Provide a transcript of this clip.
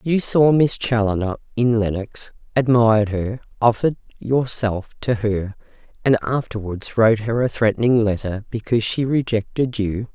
You saw Miss Challoner in Lenox, admired her, offered yourself to her, and afterwards wrote her a threatening letter because she rejected you.